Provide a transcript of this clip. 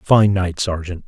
Fine night, Sergeant.